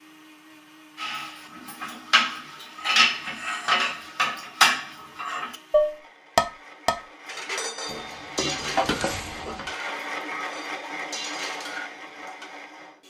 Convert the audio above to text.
(no speech)